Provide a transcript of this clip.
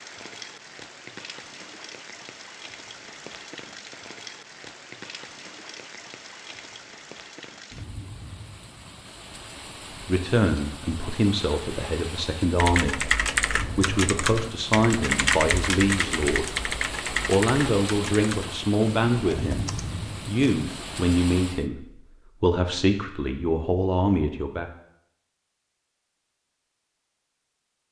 Returned and put himself at the head of the Second Army, which was the post assigned him by his liege lord. Orlando will bring but a small band with him. You, when you meet him, will have secretly your whole army at your back.